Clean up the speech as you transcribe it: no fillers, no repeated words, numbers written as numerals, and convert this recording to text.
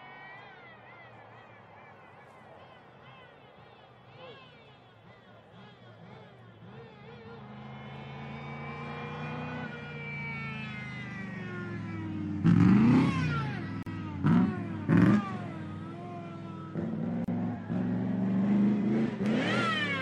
(no speech)